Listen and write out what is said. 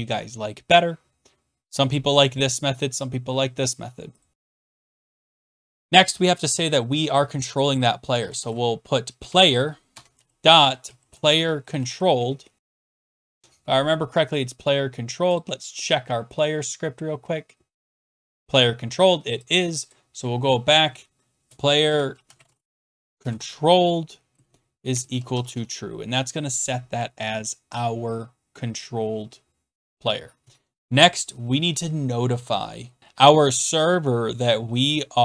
you guys like better. Some people like this method, some people like this method. Next, we have to say that we are controlling that player. So we'll put player dot player controlled. If I remember correctly, it's player controlled. Let's check our player script real quick. Player controlled, it is. So we'll go back. Player controlled is equal to true. And that's going to set that as our controlled player. Next, we need to notify our server that we